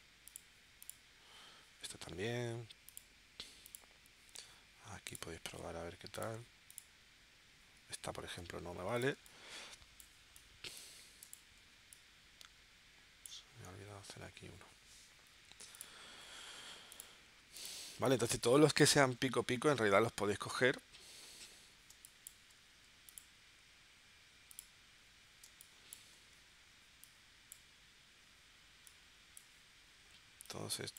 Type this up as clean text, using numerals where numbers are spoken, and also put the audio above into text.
Esta también. Aquí podéis probar a ver qué tal. Esta, por ejemplo, no me vale. Se me ha olvidado hacer aquí uno. Vale, entonces todos los que sean pico en realidad los podéis coger. Todos estos.